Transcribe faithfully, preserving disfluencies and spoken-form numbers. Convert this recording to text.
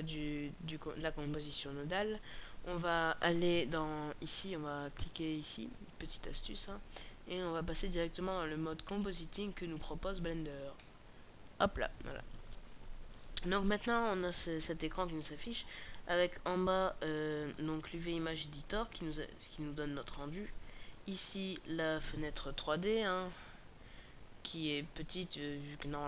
du, du, de la composition nodale. On va aller dans ici, on va cliquer ici, petite astuce, hein, et on va passer directement dans le mode compositing que nous propose Blender. Hop là, voilà. Donc maintenant on a ce, cet écran qui nous s'affiche avec en bas euh, donc l'U V Image Editor qui nous, a, qui nous donne notre rendu. Ici la fenêtre trois D hein, qui est petite euh, vu que non